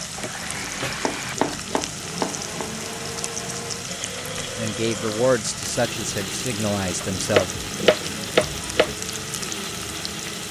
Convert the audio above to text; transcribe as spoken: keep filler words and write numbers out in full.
and gave rewards to such as had signalized themselves.